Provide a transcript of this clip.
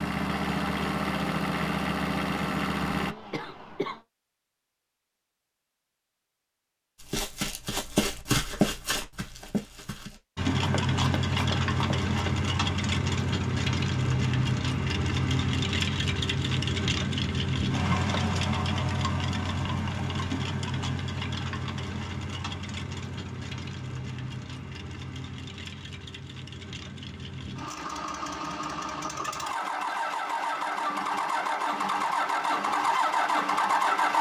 (no speech)